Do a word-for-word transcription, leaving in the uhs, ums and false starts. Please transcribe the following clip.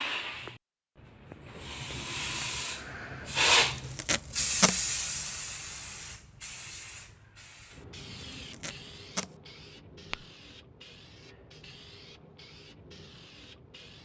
(no speech)